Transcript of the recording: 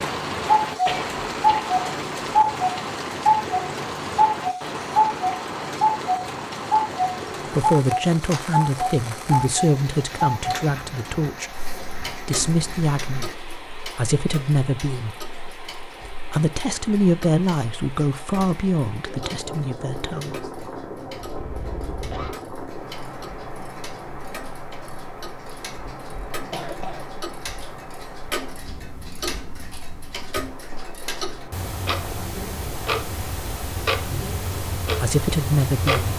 Before the gentle hand of him whom the servant had come to drag to the torch dismissed the agony as if it had never been, and the testimony of their lives would go far beyond the testimony of their tongues. As if it had never been.